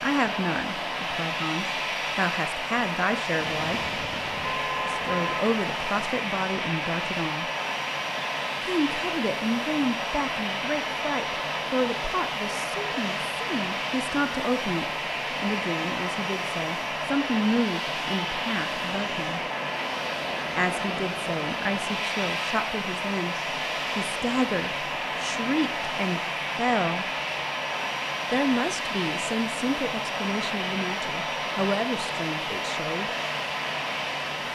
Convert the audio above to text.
I have none, replied Hans. Thou hast had thy share of life. He strode over the prostrate body and darted on. He uncovered it and ran back in a great fright, for the pot was soaking with steam. He stopped to open it, and again, as he did so, something moved in the path above him. As he did so, an icy chill shot through his limbs. He staggered, shrieked, and fell. There must be some simple explanation of the matter, however strange it showed.